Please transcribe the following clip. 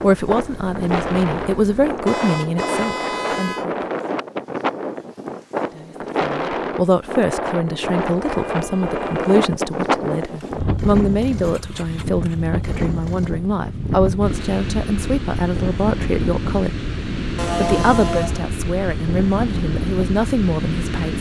Or if it wasn't Aunt Emmy's meaning, it was a very good meaning in itself. Although at first Clorinda shrank a little from some of the conclusions to which it led her. Among the many billets which I have filled in America during my wandering life, I was once janitor and sweeper out of the laboratory at York College. But the other burst out swearing and reminded him that he was nothing more than his paid